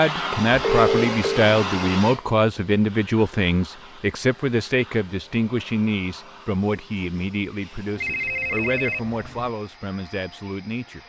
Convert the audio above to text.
Cannot properly be styled the remote cause of individual things, except for the sake of distinguishing these from what he immediately produces, or rather from what follows from his absolute nature.